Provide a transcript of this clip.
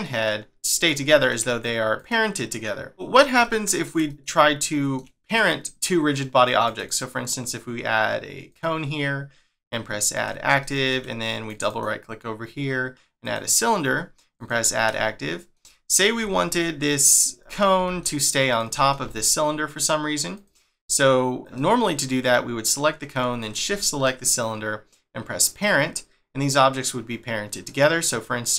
head stay together as though they are parented together. What happens if we try to parent two rigid body objects? So for instance, if we add a cone here and press add active, and then we double right click over here and add a cylinder and press add active. Say we wanted this cone to stay on top of this cylinder for some reason. So normally to do that, we would select the cone, then shift select the cylinder and press parent, and these objects would be parented together. So for instance,